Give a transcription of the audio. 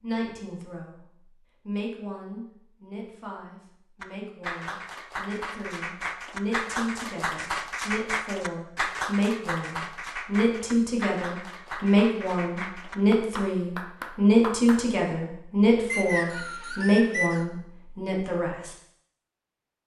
19th row. Make 1, knit 5, make 1, knit 3, knit 2 together, knit 4, make 1, knit 2 together, make 1, knit 3, knit 2 together, knit 4, make 1, knit the rest.